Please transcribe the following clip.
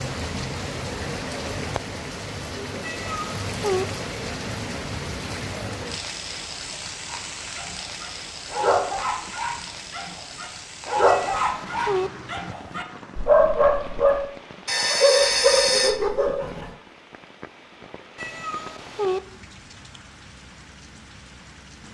(no speech)